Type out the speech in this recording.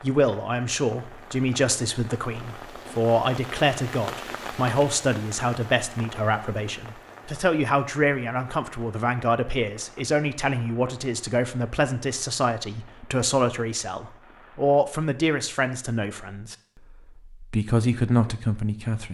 You will, I am sure, do me justice with the Queen, for I declare to God, my whole study is how to best meet her approbation. To tell you how dreary and uncomfortable the Vanguard appears is only telling you what it is to go from the pleasantest society to a solitary cell, or from the dearest friends to no friends. Because he could not accompany Catherine.